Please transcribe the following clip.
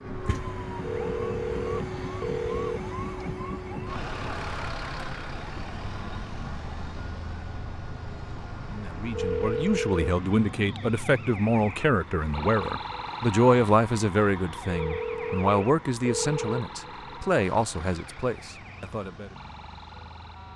Region were usually held to indicate a defective moral character in the wearer. The joy of life is a very good thing, and while work is the essential in it, play also has its place. I thought it better.